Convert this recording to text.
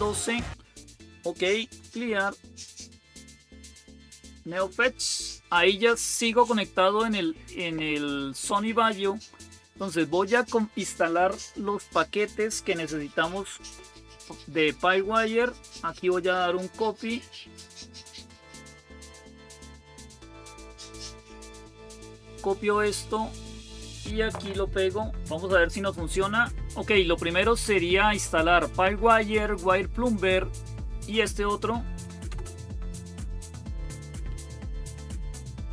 12. Ok, clear. Neofetch. Ahí ya sigo conectado en el Sony Vaio. Entonces voy a instalar los paquetes que necesitamos de PyWire. Aquí voy a dar un copy. Copio esto y aquí lo pego. Vamos a ver si nos funciona. Ok, lo primero sería instalar PyWire, WirePlumber y este otro.